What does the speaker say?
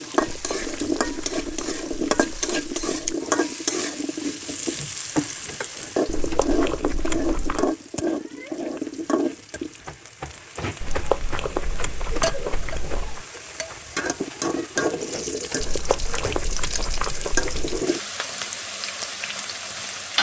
(no speech)